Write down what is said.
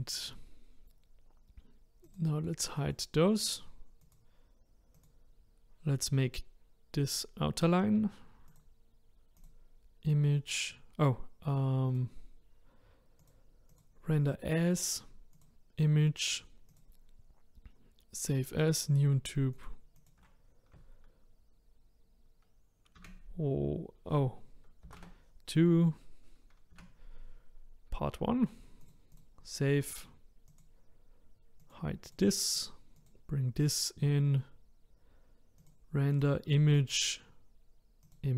now let's hide those. Let's make this outer line image. Render as image, save as new tube. To part 1, save, hide this, bring this in, render image